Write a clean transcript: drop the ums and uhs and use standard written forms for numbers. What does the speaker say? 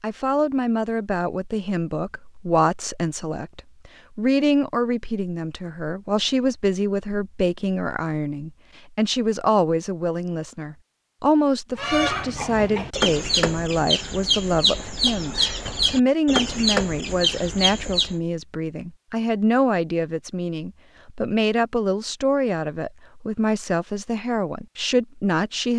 I followed my mother about with the hymn book, Watts and Select, reading or repeating them to her while she was busy with her baking or ironing, and she was always a willing listener. Almost the first decided taste in my life was the love of hymns. Committing them to memory was as natural to me as breathing. I had no idea of its meaning, but made up a little story out of it, with myself as the heroine. Should not she